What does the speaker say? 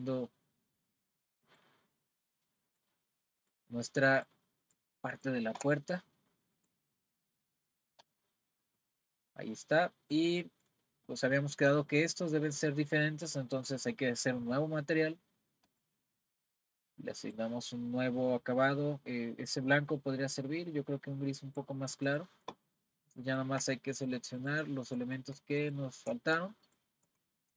muestra parte de la puerta. Ahí está. Y pues habíamos quedado que estos deben ser diferentes, entonces hay que hacer un nuevo material. Le asignamos un nuevo acabado. Ese blanco podría servir, yo creo que un gris un poco más claro. Ya nada más hay que seleccionar los elementos que nos faltaron.